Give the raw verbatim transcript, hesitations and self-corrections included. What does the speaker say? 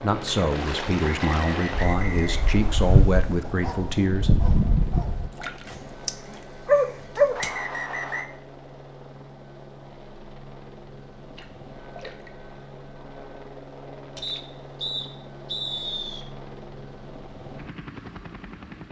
"Not so," was Peter's mild reply, his cheeks all wet with grateful tears.